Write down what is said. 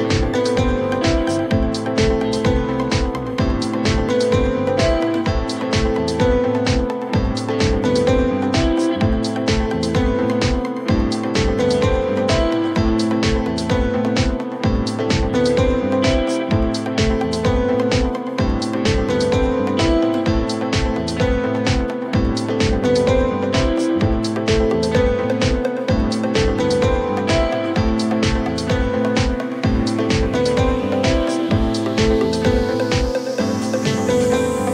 (no speech)